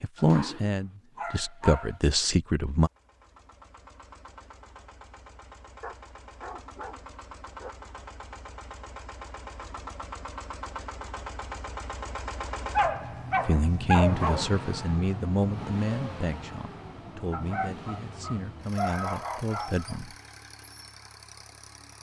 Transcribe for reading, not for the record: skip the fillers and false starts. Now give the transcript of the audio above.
If Florence had discovered this secret of mine, feeling came to the surface in me the moment the man at Bagshot told me that he had seen her coming out of that girl's bedroom.